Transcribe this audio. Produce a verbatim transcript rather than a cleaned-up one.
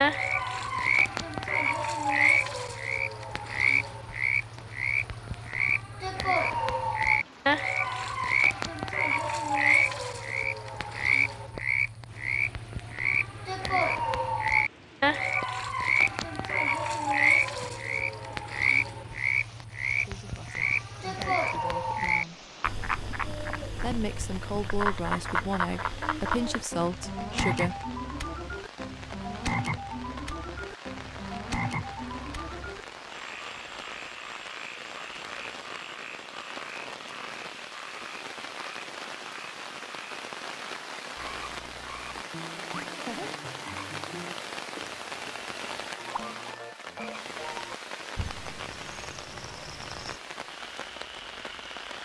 Then mix some cold boiled rice with one egg, a pinch of salt, sugar.